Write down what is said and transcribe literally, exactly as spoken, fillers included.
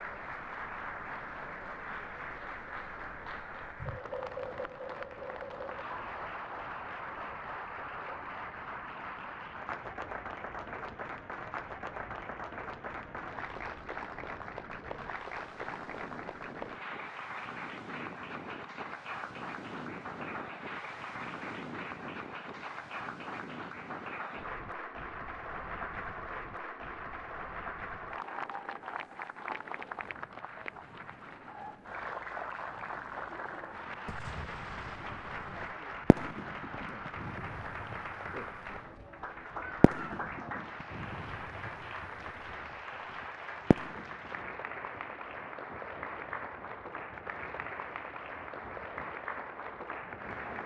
(no speech)